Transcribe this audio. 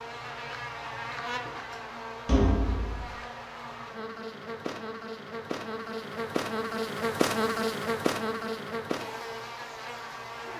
(no speech)